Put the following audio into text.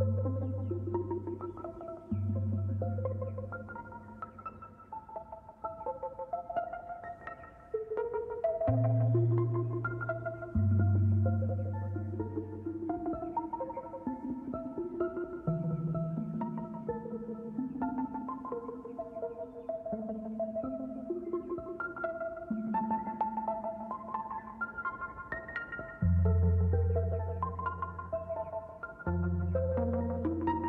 (no speech)